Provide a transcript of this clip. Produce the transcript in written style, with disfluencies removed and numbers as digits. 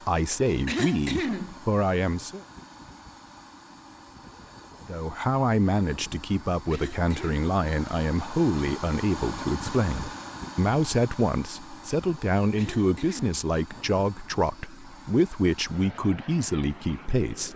I say we, for I am certain. Though how I managed to keep up with a cantering lion I am wholly unable to explain. Mouse at once settled down into a businesslike jog-trot, with which we could easily keep pace.